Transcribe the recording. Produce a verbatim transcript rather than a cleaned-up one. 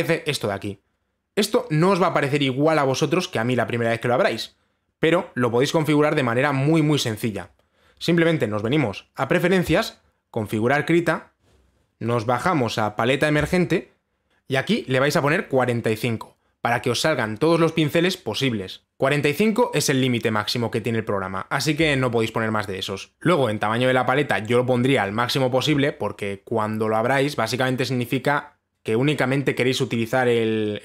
esto de aquí. Esto no os va a parecer igual a vosotros que a mí la primera vez que lo abráis, pero lo podéis configurar de manera muy muy sencilla. Simplemente nos venimos a preferencias, configurar Krita, nos bajamos a paleta emergente y aquí le vais a poner cuarenta y cinco para que os salgan todos los pinceles posibles. cuarenta y cinco es el límite máximo que tiene el programa, así que no podéis poner más de esos. Luego, en tamaño de la paleta yo lo pondría al máximo posible porque cuando lo abráis básicamente significa que únicamente queréis utilizar el,